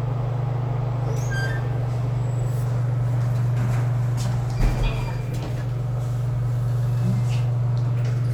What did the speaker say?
(no speech)